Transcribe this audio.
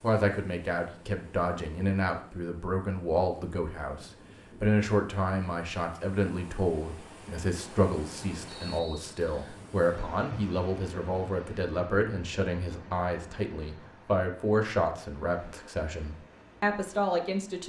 far as I could make out, he kept dodging in and out through the broken wall of the goat house, but in a short time my shots evidently told, as his struggles ceased and all was still. Whereupon he leveled his revolver at the dead leopard and, shutting his eyes tightly, fired 4 shots in rapid succession. Apostolic Institute.